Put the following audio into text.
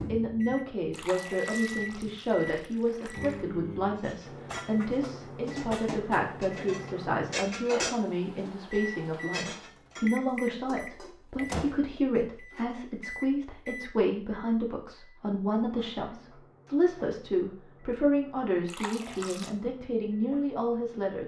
In no case was there anything to show that he was afflicted with blindness, and this in spite of the fact that he exercised undue autonomy in the spacing of light. He no longer saw it, but he could hear it as it squeezed its way behind the books on one of the shelves. Solicitous too, preferring others to read to him and dictating nearly all his letters.